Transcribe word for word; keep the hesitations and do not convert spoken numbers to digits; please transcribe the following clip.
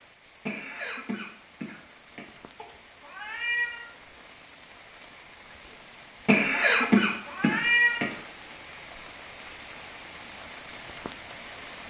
(no speech)